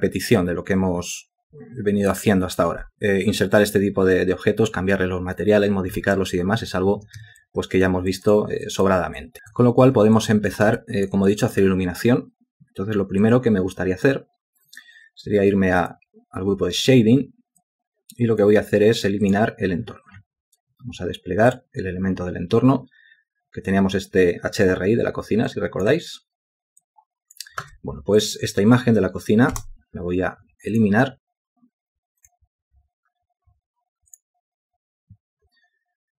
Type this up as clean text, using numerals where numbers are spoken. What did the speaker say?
petición de lo que hemos venido haciendo hasta ahora. Insertar este tipo de objetos, cambiarle los materiales, modificarlos y demás es algo pues que ya hemos visto sobradamente. Con lo cual podemos empezar, como he dicho, a hacer iluminación. Entonces lo primero que me gustaría hacer sería irme al grupo de Shading y lo que voy a hacer es eliminar el entorno. Vamos a desplegar el elemento del entorno, que teníamos este HDRI de la cocina, si recordáis. Bueno, pues esta imagen de la cocina la voy a eliminar.